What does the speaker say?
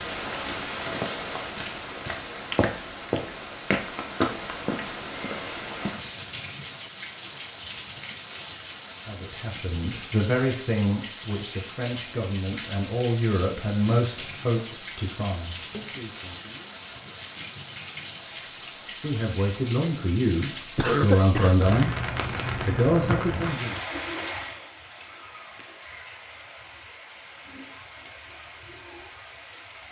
As it happened, the very thing which the French government and all Europe had most hoped to find. We have waited long for you, Laurent Blondin. The girls have returned.